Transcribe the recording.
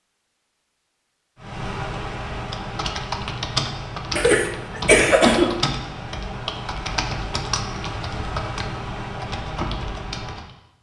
(no speech)